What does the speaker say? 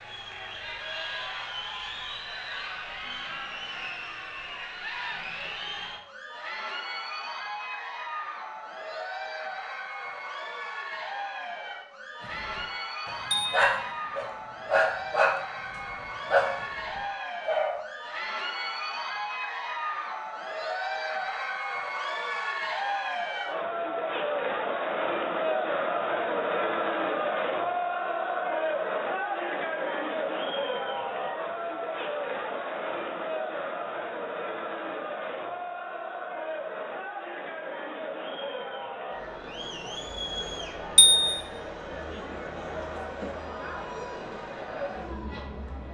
(no speech)